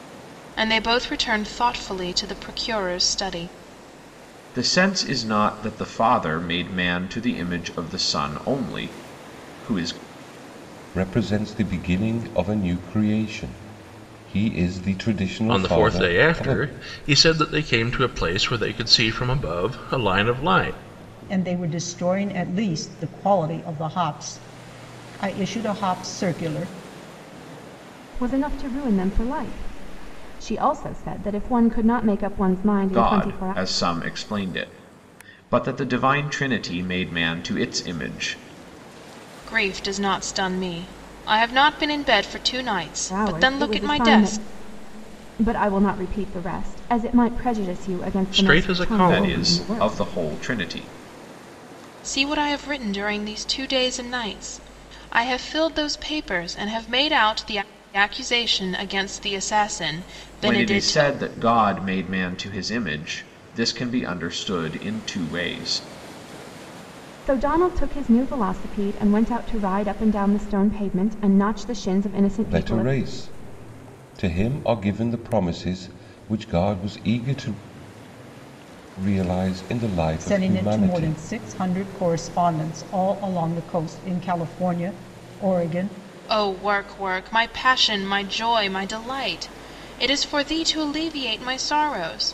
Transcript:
And they both returned thoughtfully to the procurer's study. The sense is not that the Father made man to the image of the Son only, who is represents the beginning of a new creation. He is the traditional On the fourth day after, he said that they came to a place where they could see from above a line of light. And they were destroying at least the quality of the hops. I issued a hop circular. Was enough to ruin them for life. She also said that if one could not make up one's mind in 24 hours... as some explained it, but that the divine Trinity made man to its image. Grief does not stun me. I have not been in bed for 2 nights, but then look at my desk. But I will not repeat the rest, as it might prejudice you against the straight as a column, that is, of the whole Trinity. See what I have written during these 2 days and nights. I have filled those papers and have made out the accusation against the assassin, Benedetto. When it is said that God made man to his image, this can be understood in 2 ways. So Donald took his new velocipede and went out to ride up and down the stone pavement and notch the shins of innocent people. Let a race. To him are given the promises which God was eager to realize in the life of humanity. Sending it to more than 600 correspondents all along the coast in California, Oregon. Oh, work, work, my passion, my joy, my delight. It is for thee to alleviate my sorrows.